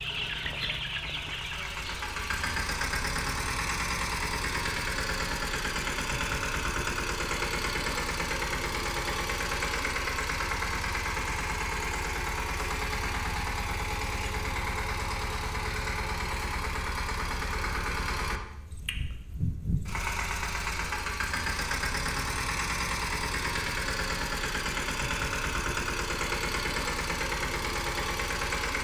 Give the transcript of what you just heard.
(no speech)